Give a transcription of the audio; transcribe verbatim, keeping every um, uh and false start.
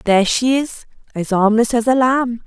There she is, as harmless as a lamb.